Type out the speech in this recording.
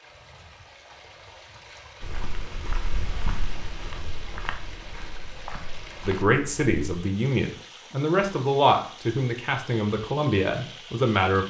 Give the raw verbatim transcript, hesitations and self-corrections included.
The great cities of the Union, and the rest of the lot to whom the casting of the Columbiad was a matter of